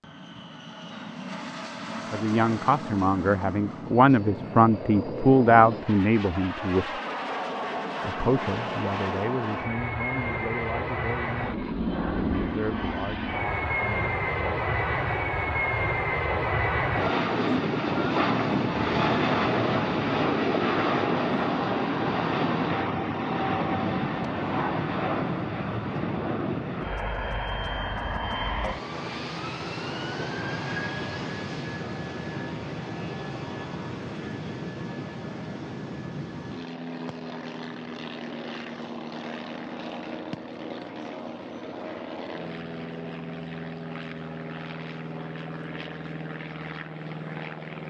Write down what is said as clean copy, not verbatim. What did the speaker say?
As a young costermonger, having one of his front teeth pulled out to enable him to whip a poacher the other day was returning home with little light before he observed a large